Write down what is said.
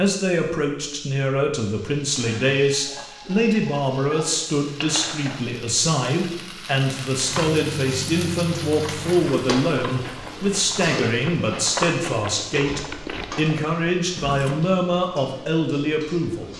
As they approached nearer to the princely dais, Lady Barbara stood discreetly aside, and the stolid-faced infant walked forward alone, with staggering but steadfast gait, encouraged by a murmur of elderly approval.